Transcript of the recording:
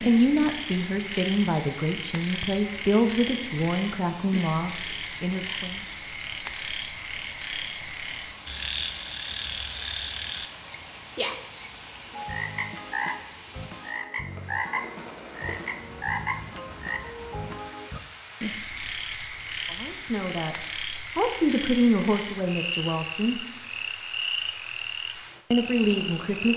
Can you not see her sitting by the great chimney place, filled with its roaring, crackling logs, in her quaint horse know that? I'll see to putting your horse away, Mr. Ralston. And if we leave in Christmas